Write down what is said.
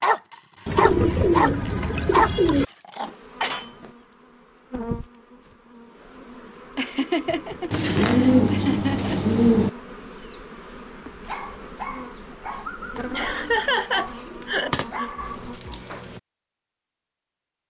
(no speech)